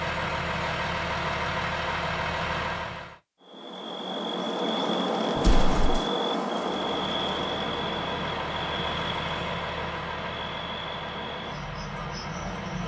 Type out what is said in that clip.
(no speech)